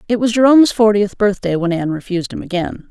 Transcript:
It was Jerome's 40th birthday when Anne refused him again.